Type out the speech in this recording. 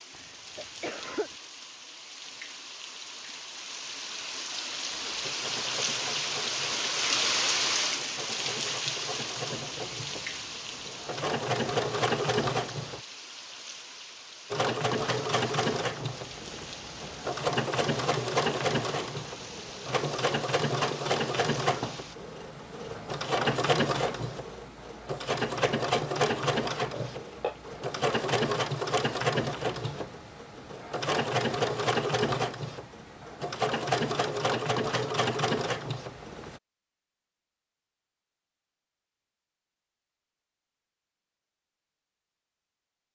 (no speech)